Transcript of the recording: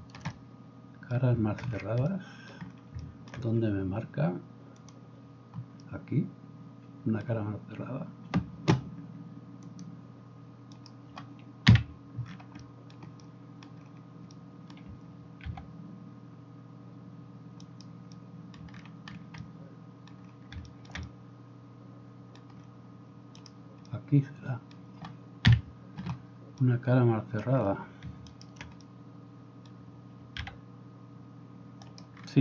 Caras más cerradas. ¿Dónde me marca? Aquí. Una cara más cerrada. Aquí será. Una cara más cerrada.